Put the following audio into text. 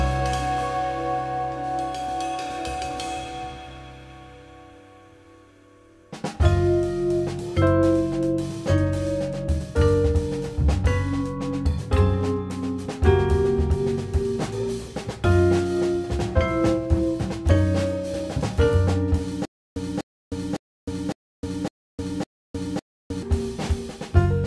(no speech)